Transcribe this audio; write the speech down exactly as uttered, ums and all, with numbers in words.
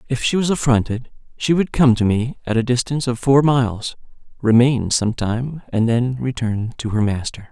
If she was affronted, she would come to me at a distance of four miles, remain some time, and then return to her master.